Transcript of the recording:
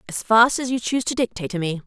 as fast as you choose to dictate to me.